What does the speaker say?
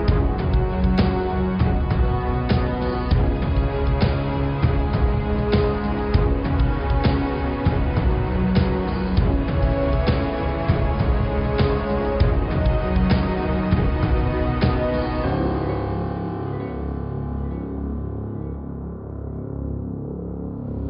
(no speech)